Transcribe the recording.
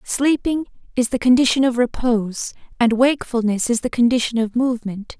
Sleeping is the condition of repose, and wakefulness is the condition of movement.